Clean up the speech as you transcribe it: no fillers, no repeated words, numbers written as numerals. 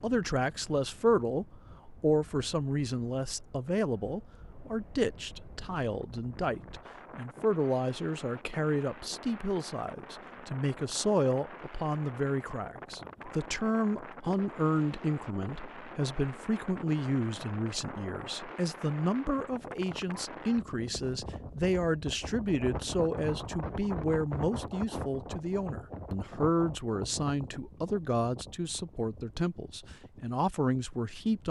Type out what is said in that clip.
Other tracks less fertile, or for some reason less available, are ditched, tiled, and diked, and fertilizers are carried up steep hillsides to make a soil upon the very cracks. The term unearned increment has been frequently used in recent years. As the number of agents increases, they are distributed so as to be where most useful to the owner. And herds were assigned to other gods to support their temples, and offerings were heaped